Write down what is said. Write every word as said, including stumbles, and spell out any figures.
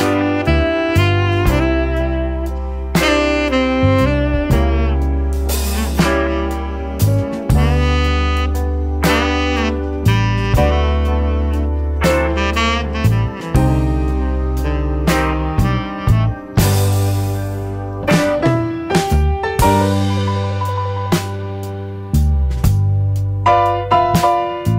(no speech)